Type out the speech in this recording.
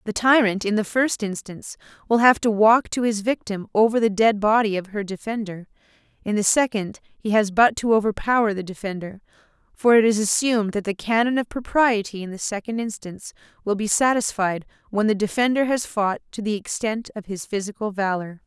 The tyrant, in the first instance, will have to walk to his victim over the dead body of her defender. In the second, he has but to overpower the defender, for it is assumed that the canon of propriety in the second instance will be satisfied when the defender has fought to the extent of his physical valor.